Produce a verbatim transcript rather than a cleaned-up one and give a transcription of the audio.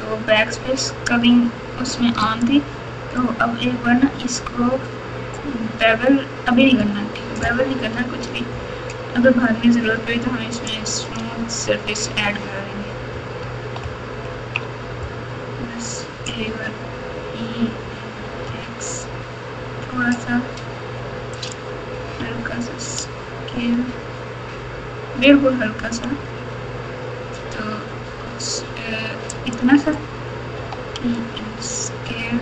तो back space कभी उसमें ऑन थी। तो अब एक बार ना इसको बेवल अभी नहीं करना, ठीक है, बेवल नहीं करना कुछ भी। अगर बाद में ज़रूरत पड़ी तो हम इसमें स्मूथ सरफेस ऐड कर देंगे। बस एक बार ई एक्स थोड़ा सा हल्का सा स्केल, बिल्कुल हल्का सा, तो इतना सा स्केल